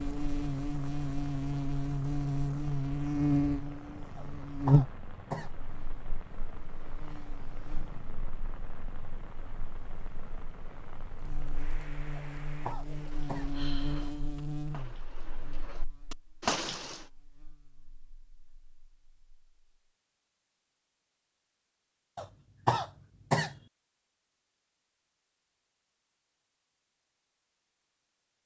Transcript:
(no speech)